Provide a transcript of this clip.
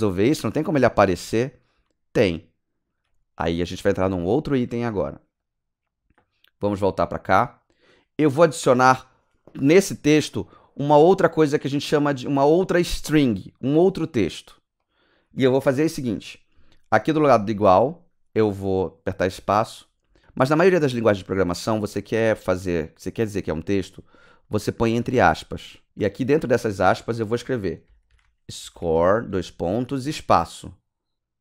resolver isso? Não tem como ele aparecer? Tem. Aí a gente vai entrar num outro item agora. Vamos voltar para cá. Eu vou adicionar nesse texto uma outra coisa que a gente chama de uma outra string, um outro texto. E eu vou fazer o seguinte. Aqui do lado do igual, eu vou apertar espaço. Mas na maioria das linguagens de programação, você quer dizer que é um texto, você põe entre aspas. E aqui dentro dessas aspas eu vou escrever score, 2 pontos, espaço.